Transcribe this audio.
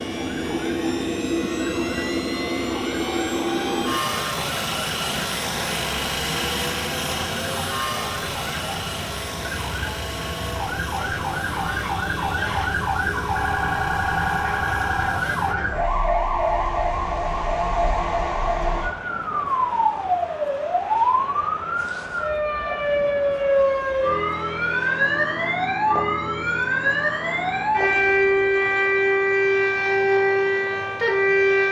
(no speech)